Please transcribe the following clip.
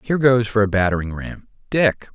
Here goes for a battering ram. Dick.